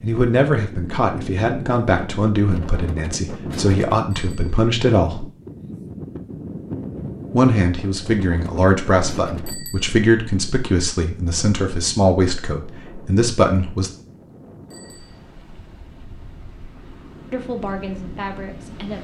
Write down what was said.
and he would never have been caught if he hadn't gone back to undo him, put in Nancy, so he oughtn't to have been punished at all. One hand he was figuring a large brass button, which figured conspicuously in the center of his small waistcoat, and this button was wonderful bargains in fabrics and a